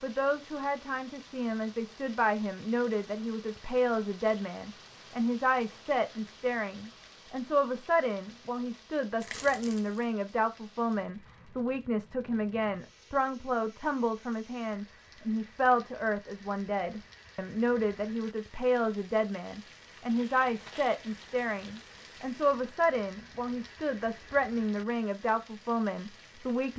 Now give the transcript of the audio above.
but those who had time to see him as they stood by him noted that he was as pale as a dead man, and his eyes set and staring. And so of a sudden, while he stood thus threatening the ring of doubtful foemen, the weakness took him again, Throngplow tumbled from his hand, and he fell to earth as one dead. Noted that he was as pale as a dead man, and his eyes set and staring. And so of a sudden, while he stood thus threatening the ring of doubtful foemen, the weakness